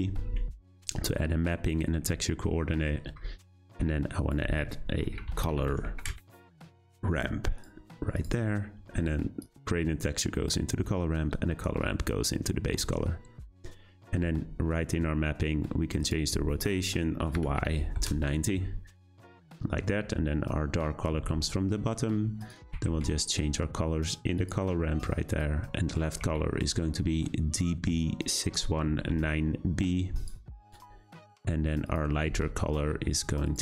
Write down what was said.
to add a mapping and a texture coordinate, and then I want to add a color ramp right there, and then gradient texture goes into the color ramp and the color ramp goes into the base color. And then right in our mapping we can change the rotation of Y to 90 like that, and then our dark color comes from the bottom. Then we'll just change our colors in the color ramp right there, and the left color is going to be DB619B, and then our lighter color is going